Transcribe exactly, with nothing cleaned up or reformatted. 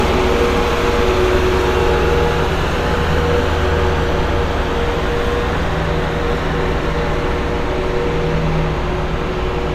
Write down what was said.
(no speech)